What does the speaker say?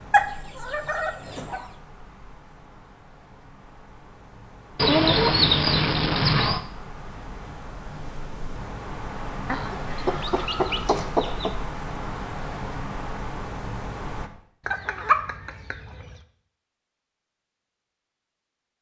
(no speech)